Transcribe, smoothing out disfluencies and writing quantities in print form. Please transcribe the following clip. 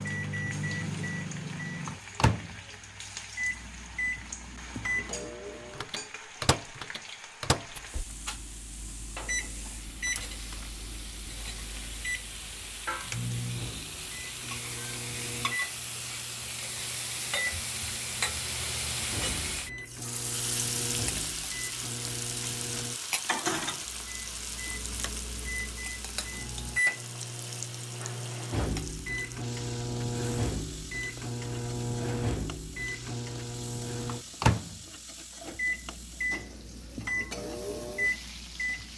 (no speech)